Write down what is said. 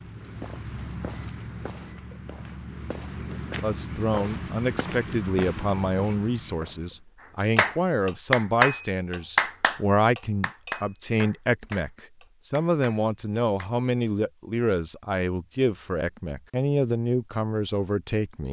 Thus thrown unexpectedly upon my own resources, I inquire of some bystanders where I can obtain ekmek. Some of them want to know how many liras I will give for ekmek. Many of the newcomers overtake me.